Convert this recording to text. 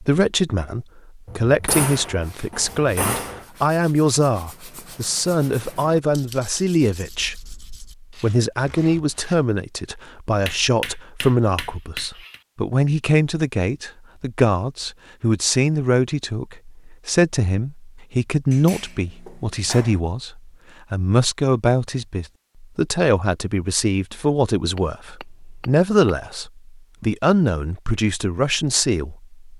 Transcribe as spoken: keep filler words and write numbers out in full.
The wretched man, collecting his strength, exclaimed, "I am your Tsar, the son of Ivan Vassilievich," when his agony was terminated by a shot from an arquebus. But when he came to the gate, the guards, who had seen the road he took, said to him he could not be what he said he was, and must go about his business. The tale had to be received for what it was worth. Nevertheless, the unknown produced a Russian seal